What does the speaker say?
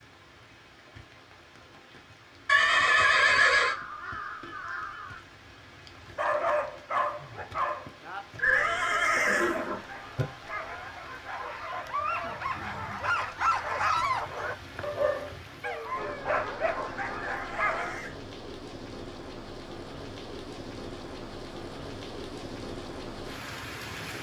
(no speech)